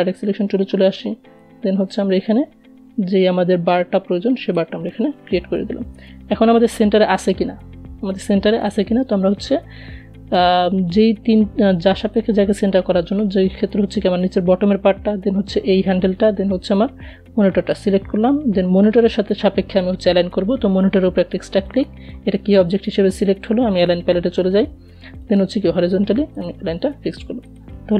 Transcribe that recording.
Direct selection টুলে চলে আসি। দেন হচ্ছে আমরা এখানে যে আমাদের বারটা প্রয়োজন সে বারটা আমরা এখানে ক্রিয়েট করে দিলাম। এখন আমাদের সেন্টারে আছে কিনা, তো আমরা হচ্ছে যেই যার সাপেক্ষে জায়গা সেন্টার করার জন্য যেই ক্ষেত্রে হচ্ছে কি আমার নিচের বটমের পার্টটা, দেন হচ্ছে এই হ্যান্ডেলটা, দেন হচ্ছে আমার মনিটরটা সিলেক্ট করলাম। দেন মনিটরের সাথে সাপেক্ষে আমি হচ্ছে অ্যালাইন করবো। তো মনিটরের উপর একটা এক্সট্রা ক্লিক, এটা কি অবজেক্ট হিসেবে সিলেক্ট হলো। আমি অ্যালাইন প্যালেটে চলে যাই। দেন হচ্ছে কি হরিজন্টালি আমি অ্যালাইনটা ফিক্সড করলাম।